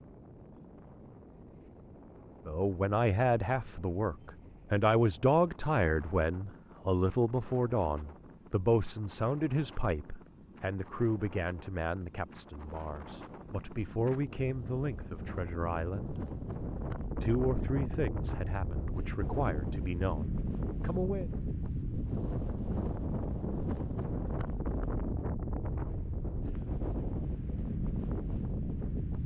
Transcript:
When I had half the work, and I was dog-tired when, a little before dawn, the boatswain sounded his pipe, and the crew began to man the capstan bars. But before we came the length of Treasure Island, 2 or 3 things had happened which required to be known. Come away!